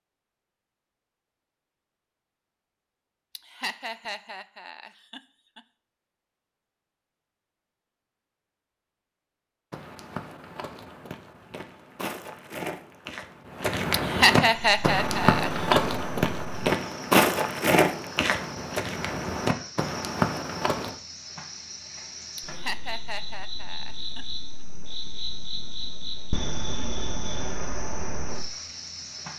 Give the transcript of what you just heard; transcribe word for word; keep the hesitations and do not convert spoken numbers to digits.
(no speech)